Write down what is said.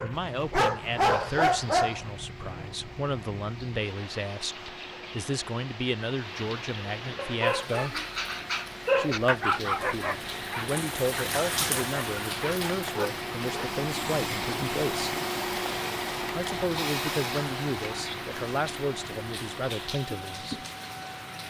In my opening, adding a third sensational surprise, one of the London dailies asked, "Is this going to be another Georgia Magnet fiasco?" She loved to hear it, Peter, and Wendy told her all she could remember of the very nursery in which the famous flight had taken place. I suppose it was because Wendy knew this, that her last words to them were these rather plaintive ones.